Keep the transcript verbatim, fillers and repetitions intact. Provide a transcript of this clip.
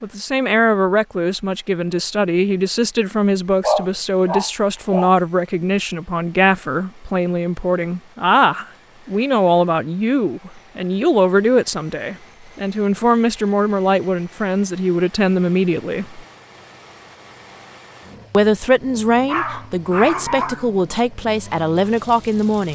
With the same air of a recluse, much given to study, he desisted from his books to bestow a distrustful nod of recognition upon Gaffer, plainly importing, "Ah, we know all about you, and you'll overdo it some day," and to inform Mister Mortimer Lightwood and friends that he would attend them immediately. Weather threatens rain. The great spectacle will take place at eleven o'clock in the morning.